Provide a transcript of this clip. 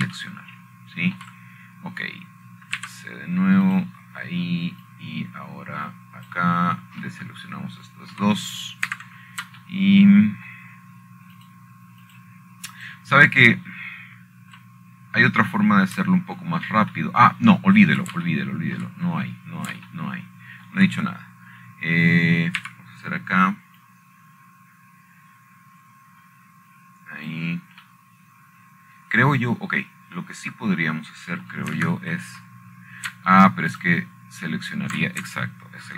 seleccionar, ¿sí? Ok, C de nuevo, ahí, y ahora acá deseleccionamos estas dos. Y sabe que hay otra forma de hacerlo un poco más rápido. Ah, no, olvídelo. No hay. No he dicho nada. Vamos a hacer acá. Ahí. Creo yo, ok, lo que sí podríamos hacer, creo yo, es... Ah, pero es que seleccionaría, exacto,